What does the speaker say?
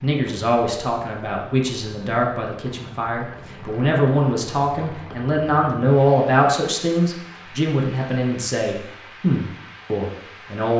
Niggers is always talking about witches in the dark by the kitchen fire, but whenever one was talking and letting on to know all about such things, Jim would happen in and say, or an old